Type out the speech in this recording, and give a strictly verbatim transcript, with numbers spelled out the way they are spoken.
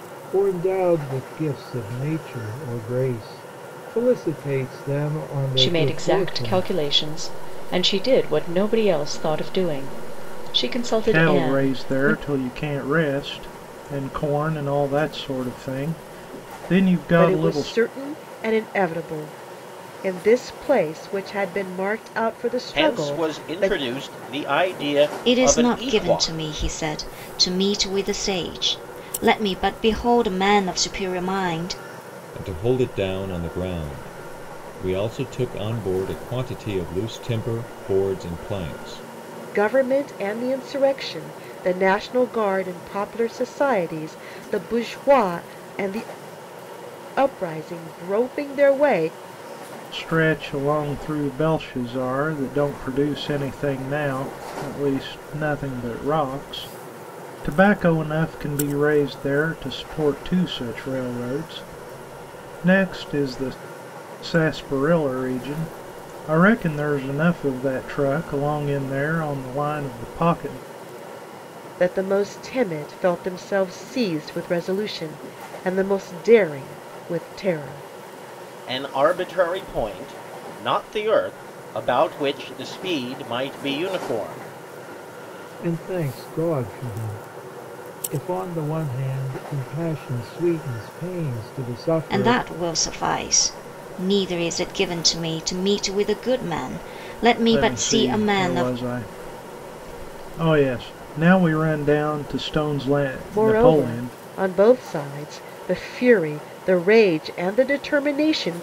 or endowed with gifts of nature or grace, felicitates them on their She made exact fortune. calculations, and she did what nobody else thought of doing. She consulted Cattle Anne. raised there till you can't rest, and corn and all that sort of thing. Then you've got but a little... But it was certain and inevitable. In this place, which had been marked out for the struggle... Hence was introduced the idea of an It is not given to me, he said, to meet with a sage. Let me but behold a man of superior mind, and to hold it down on the ground. We also took on board a quantity of loose timber, boards, and planks. Government and the insurrection, the National Guard and popular societies, the bourgeois and the uprising groping their way stretch along through Belshazzar that don't produce anything now, at least nothing but rocks. Tobacco enough can be raised there to support two such railroads. Next is the sarsaparilla region. I reckon there's enough of that truck along in there on the line of the pocket that the most timid felt themselves seized with resolution, and the most daring with terror. An arbitrary point, not the earth, about which the speed might be uniform. And thanks God for them. If on the one hand compassion sweetens pains to the sufferer, and that will suffice. Neither is it given to me to meet with a good man. Let me Let but me see, see a man Where of... Was I? Oh yes, now we run down to Stone's Land, Moreover, Napoleon. On both sides, the fury, the rage, and the determination